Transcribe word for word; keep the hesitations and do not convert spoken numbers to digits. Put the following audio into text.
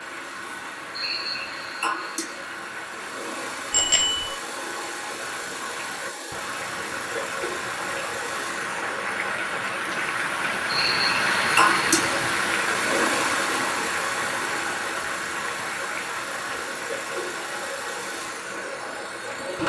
(no speech)